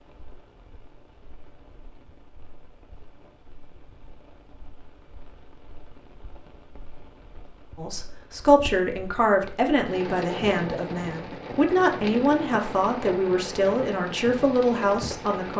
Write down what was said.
Sculptured and carved evidently by the hand of man. Would not anyone have thought that we were still in our cheerful little house on the